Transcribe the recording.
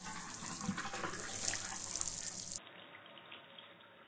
(no speech)